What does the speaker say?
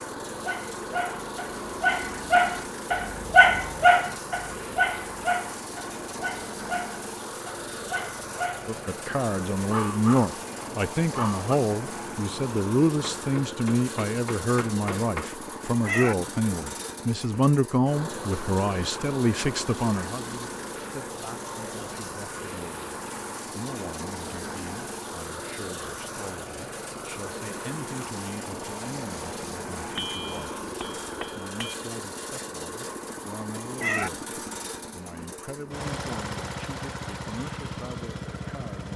The cards on the way to New York. I think on the whole, you said the rudest things to me I ever heard in my life. From a girl, anyway. Mrs. Bundercombe, with her eyes steadily fixed upon her husband, stepped back until she walked away. No one, I'm sure you're stolidly, shall say anything to me or to anyone else about my future wife. My misguided stepmother, well, my little work, and I incredibly informed that she did the commercial cards